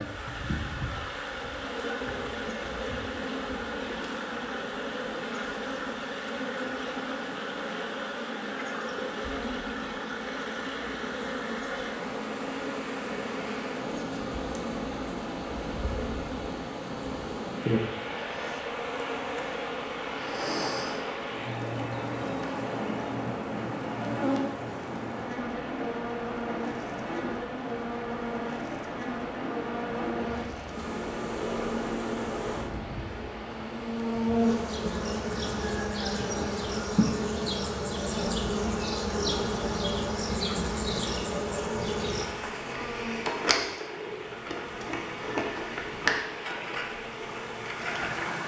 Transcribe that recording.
(no speech)